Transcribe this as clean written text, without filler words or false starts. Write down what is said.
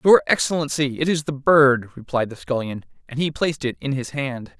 "Your Excellency, it is the bird," replied the scullion, and he placed it in his hand.